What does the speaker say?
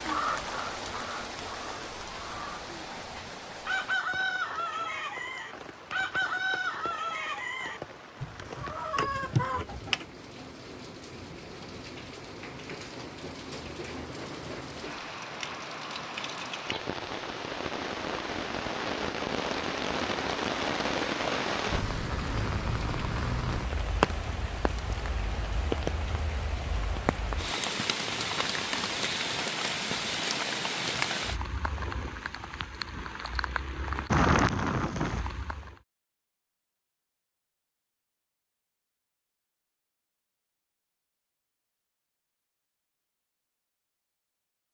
(no speech)